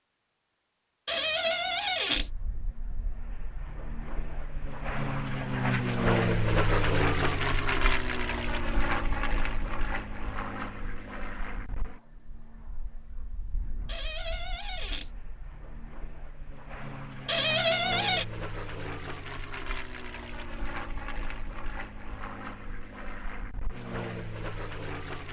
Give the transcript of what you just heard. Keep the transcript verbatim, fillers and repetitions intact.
(no speech)